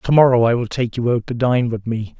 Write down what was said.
Tomorrow I will take you out to dine with me.